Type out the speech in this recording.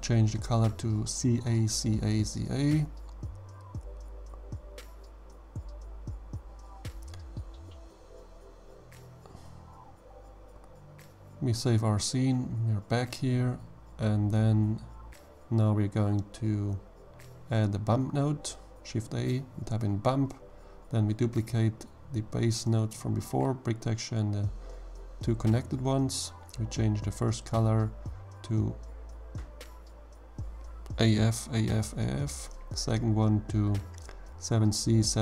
change the color to CA. We save our scene, we're back here, and then now we're going to add the bump node, Shift A, and type in bump. Then we duplicate the base nodes from before, brick texture and the two connected ones. We change the first color to AF, second one to 7C,